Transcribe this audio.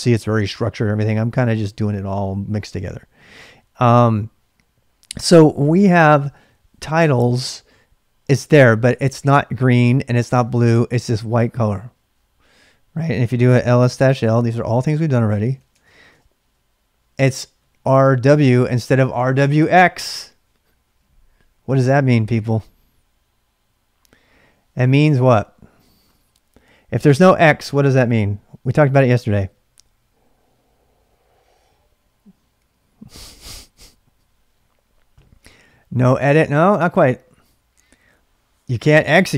See, it's very structured and everything. I'm kind of just doing it all mixed together. So we have titles. It's there, but it's not green and it's not blue. It's this white color, right? And if you do an ls-l, these are all things we've done already. It's RW instead of RWX. What does that mean, people? It means what? If there's no X, what does that mean? We talked about it yesterday. No edit? No, not quite. You can't execute.